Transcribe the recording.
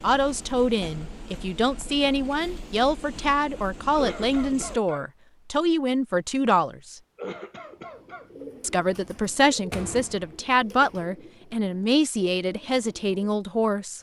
Otto's Towed In. If you don't see anyone, yell for Tad or call at Langdon's store. Tow you in for $2. Discovered that the procession consisted of Tad Butler and an emaciated, hesitating old horse.